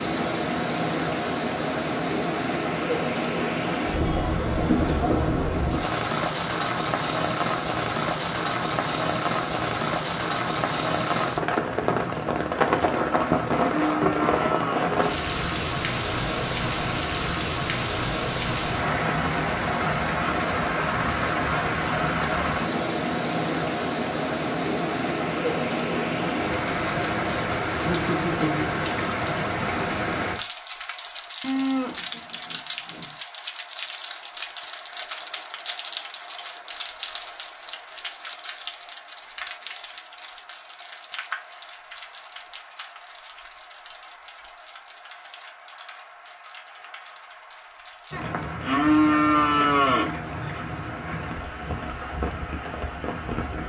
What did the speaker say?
(no speech)